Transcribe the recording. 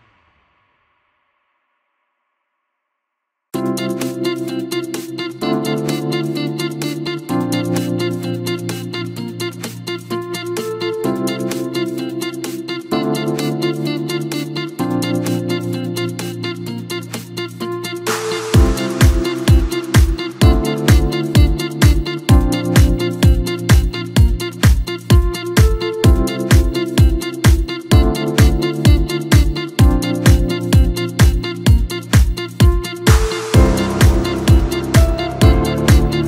(no speech)